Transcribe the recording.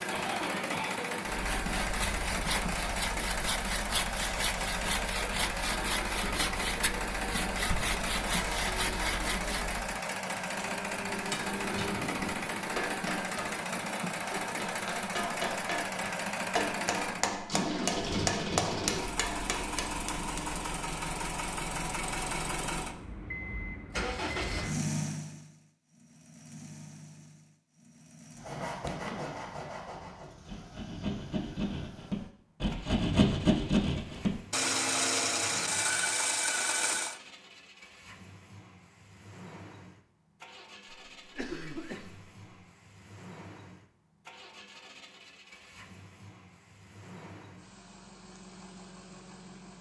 (no speech)